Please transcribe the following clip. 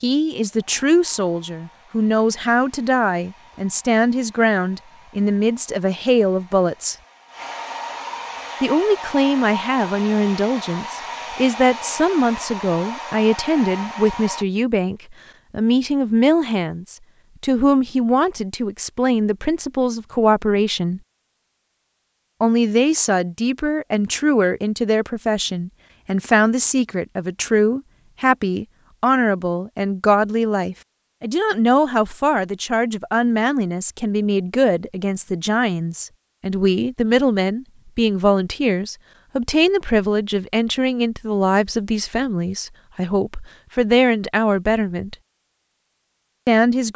He is the true soldier who knows how to die and stand his ground in the midst of a hail of bullets. The only claim I have on your indulgence is that some months ago I attended, with Mr. Ewbank, a meeting of mill hands to whom he wanted to explain the principles of cooperation. Only they saw deeper and truer into their profession and found the secret of a true, happy, honorable, and godly life. I do not know how far the charge of unmanliness can be made good against the Giants, and we, the middlemen, being volunteers, obtain the privilege of entering into the lives of these families, I hope, for their and our betterment. Stand his